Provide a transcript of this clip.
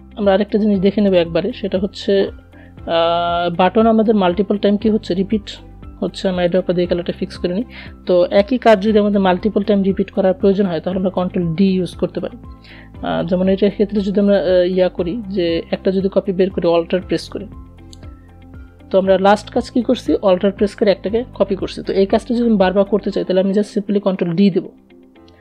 আমরা আরেকটা জিনিস দেখে নেব একবারে, সেটা হচ্ছে বাটন আমাদের মাল্টিপল টাইম কি হচ্ছে রিপিট হচ্ছে। আমি আইড্রপার দিয়ে কালারটা ফিক্স করে নিই। তো একই কাজ যদি আমাদের মাল্টিপল টাইম রিপিট করার প্রয়োজন হয় তাহলে আমরা কন্ট্রোল ডি ইউজ করতে পারি। যেমন এটার ক্ষেত্রে যদি আমরা করি যে একটা যদি কপি বের করি অল্টার প্রেস করে, তো আমরা লাস্ট কাজ কি করছি অল্টার প্রেস করে একটাকে কপি করছি। তো এই কাজটা যদি আমি বারবার করতে চাই তাহলে আমি জাস্ট সিম্পলি কন্ট্রোল ডি দেবো।